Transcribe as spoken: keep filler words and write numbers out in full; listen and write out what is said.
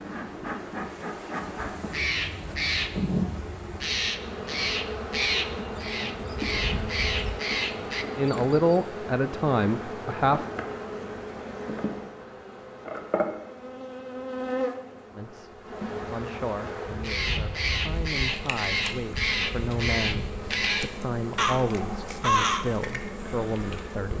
In a little at a time, a half on shore beneath the time and tide waits for no man. The time always stands still for a woman of thirty.